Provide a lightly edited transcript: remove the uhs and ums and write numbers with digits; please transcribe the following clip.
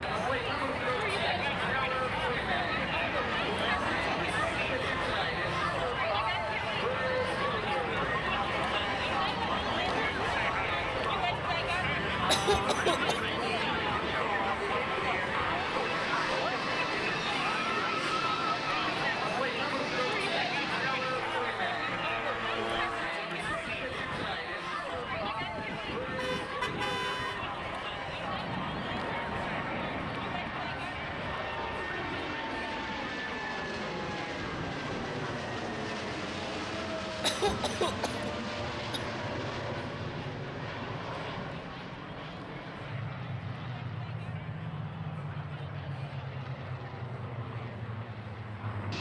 (no speech)